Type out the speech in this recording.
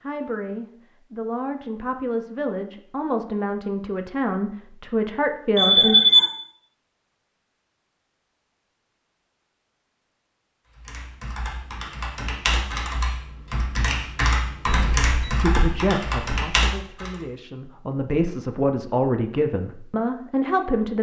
Highbury, the large and populous village, almost amounting to a town, to which Hartfield and to project a possible termination on the basis of what is already given, and help him to the